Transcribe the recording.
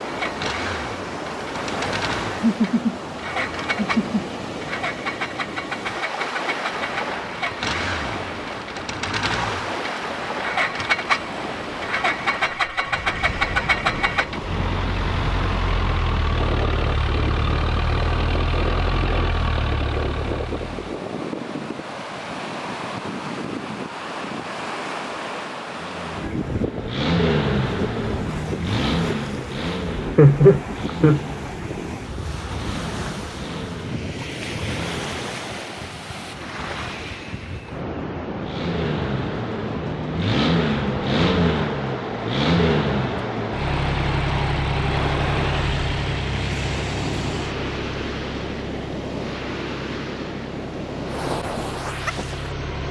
(no speech)